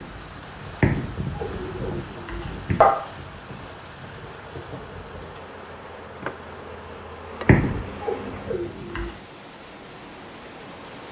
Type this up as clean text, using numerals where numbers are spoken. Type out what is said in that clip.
(no speech)